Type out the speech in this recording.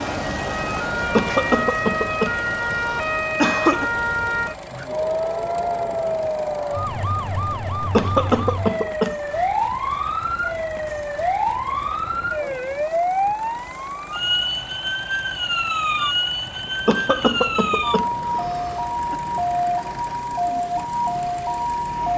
(no speech)